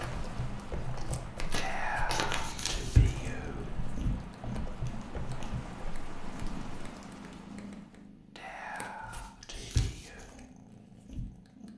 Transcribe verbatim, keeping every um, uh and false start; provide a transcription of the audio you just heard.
Yeah, to be you. Dare to be you.